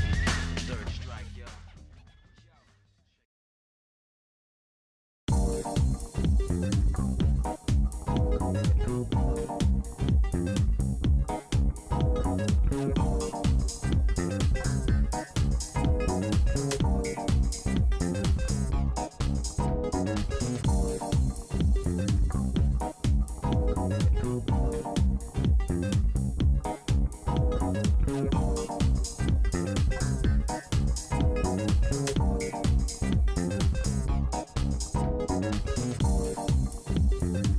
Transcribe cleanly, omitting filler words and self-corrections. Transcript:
Third strike, yo.